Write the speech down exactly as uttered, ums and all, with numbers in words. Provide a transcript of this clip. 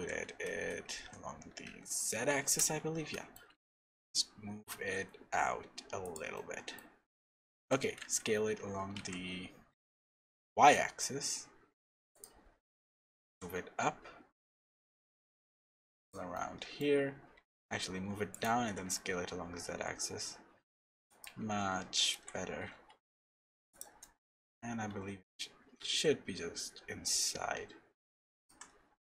Put it along the z-axis, I believe. Yeah, let's move it out a little bit. Okay, scale it along the y-axis. Move it up around here. Actually, move it down and then scale it along the z-axis. Much better. And I believe it should be just inside.